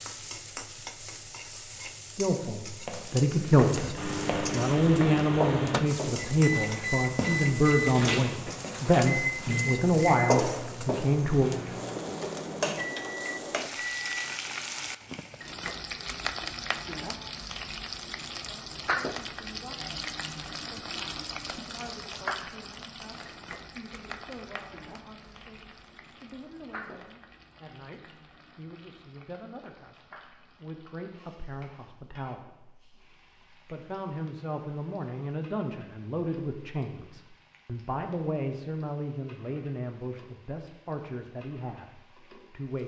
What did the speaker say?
Skillful that he could kill not only the animal that he chased to the table, but even birds on the wing. Then, within a while, he came to a... At night, he was received at another castle with great apparent hospitality, but found himself in the morning in a dungeon and loaded with chains. And by the way, Sir Maleagans laid in ambush the best archers that he had to wait